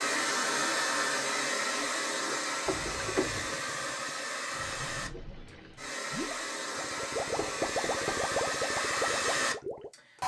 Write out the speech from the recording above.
(no speech)